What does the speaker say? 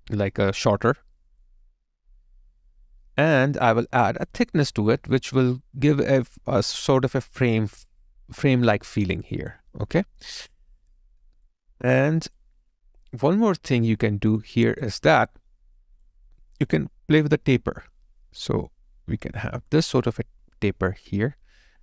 like a shorter. And I will add a thickness to it, which will give a sort of a frame-like feeling here, okay? And one more thing you can do here is that you can play with the taper. So we can have this sort of a taper here.